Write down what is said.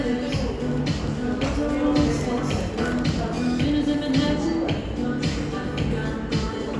(no speech)